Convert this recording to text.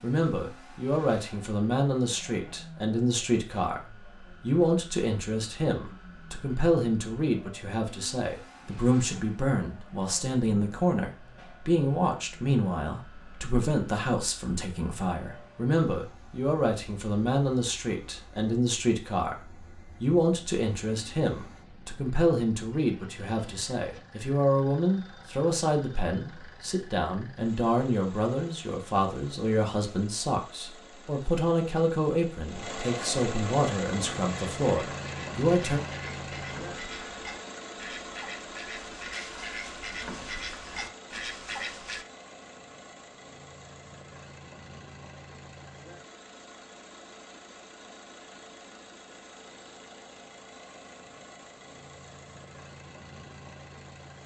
Remember, you are writing for the man on the street and in the streetcar. You want to interest him, to compel him to read what you have to say. The broom should be burned while standing in the corner, being watched, meanwhile, to prevent the house from taking fire. Remember, you are writing for the man on the street and in the streetcar. You want to interest him, to compel him to read what you have to say. If you are a woman, throw aside the pen, sit down and darn your brother's, your father's, or your husband's socks. Or put on a calico apron, take soap and water and scrub the floor. Do I turn...